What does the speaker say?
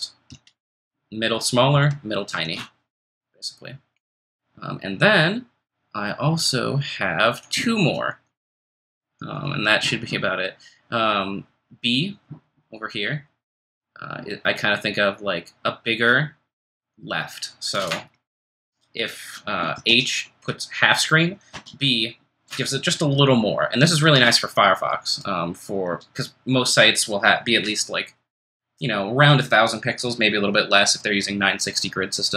middle smaller, middle tiny, basically. And then I also have 2 more, and that should be about it. B over here, I kind of think of like a bigger left. So if H puts half screen, B gives it just a little more. And this is really nice for Firefox, because most sites will be at least like, you know, around 1,000 pixels, maybe a little bit less if they're using 960 grid system.